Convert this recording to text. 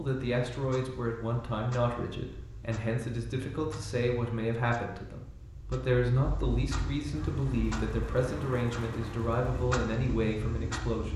that the asteroids were at one time not rigid, and hence it is difficult to say what may have happened to them. But there is not the least reason to believe that their present arrangement is derivable in any way from an explosion.